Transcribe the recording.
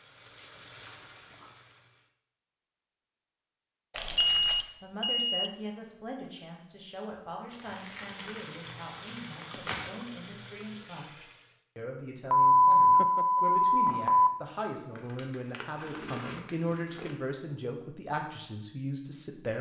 The mother says he has a splendid chance to show what father son can do without any help from the film industry and press. Of the Italian comedy, where between the acts, the highest noblemen were in the habit of coming in order to converse and joke with the actresses who used to sit there